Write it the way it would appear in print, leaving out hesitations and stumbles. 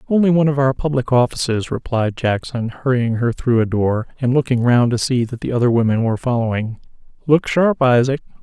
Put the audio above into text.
"Only one of our public offices," replied Jackson, hurrying her through a door and looking round to see that the other women were following. "Look sharp, Isaac.